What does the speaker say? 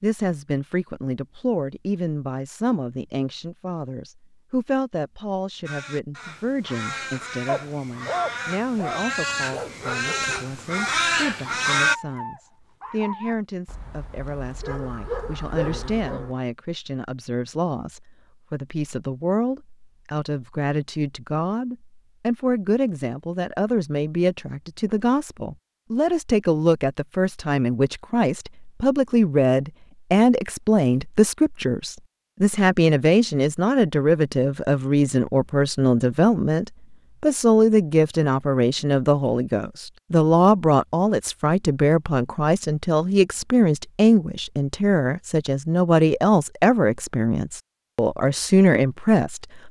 This has been frequently deplored even by some of the ancient fathers, who felt that Paul should have written virgin instead of woman. Now he also calls promise a blessing through adoption of sons, the inheritance of everlasting life. We shall understand why a Christian observes laws, for the peace of the world, out of gratitude to God, and for a good example that others may be attracted to the gospel. Let us take a look at the first time in which Christ publicly read and explained the Scriptures. This happy innovation is not a derivative of reason or personal development, but solely the gift and operation of the Holy Ghost. The law brought all its fright to bear upon Christ until he experienced anguish and terror such as nobody else ever experienced. People are sooner impressed